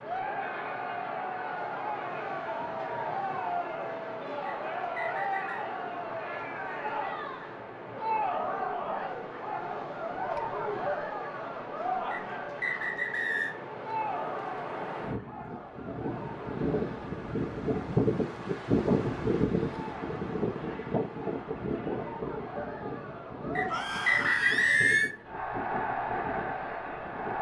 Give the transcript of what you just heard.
(no speech)